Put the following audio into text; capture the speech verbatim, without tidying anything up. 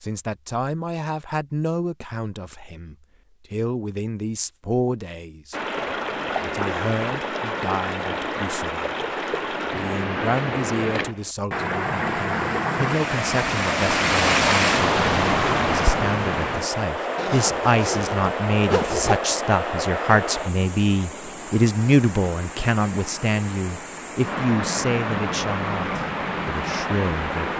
Since that time I have had no account of him, till within these four days, that I heard he died at Bussorah, being Grand Vizier to the Sultan, with no conception that Bessador appointed by him as a standard of the Sayf. This ice is not made of such stuff as your hearts may be. It is mutable and cannot withstand you, if you say that it shall not. It is shrill,